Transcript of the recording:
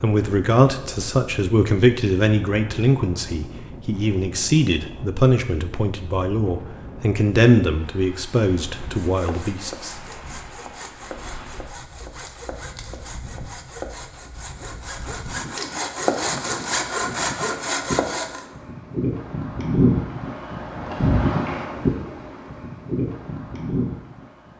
and with regard to such as were convicted of any great delinquency, he even exceeded the punishment appointed by law, and condemned them to be exposed to wild beasts.